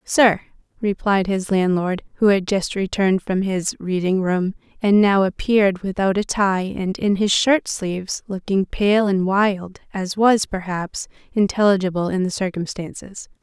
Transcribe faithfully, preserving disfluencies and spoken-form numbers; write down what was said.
"Sir," replied his landlord, who had just returned from his reading-room, and now appeared without a tie and in his shirt-sleeves, looking pale and wild, as was, perhaps, intelligible in the circumstances.